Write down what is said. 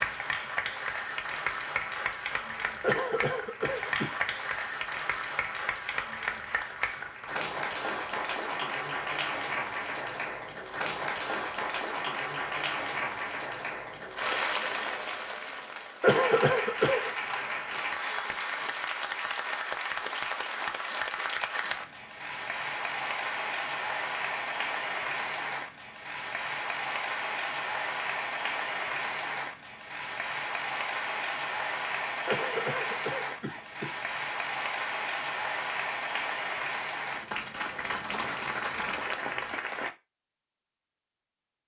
(no speech)